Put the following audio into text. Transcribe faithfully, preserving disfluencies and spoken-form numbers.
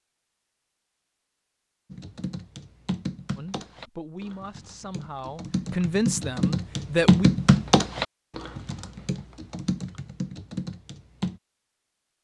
But we must somehow convince them that we...